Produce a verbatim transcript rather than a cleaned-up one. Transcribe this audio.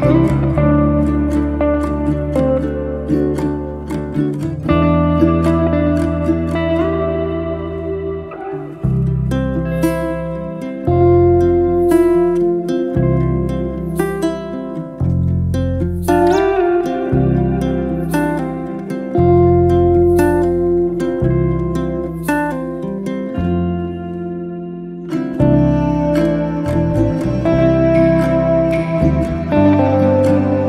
(no speech)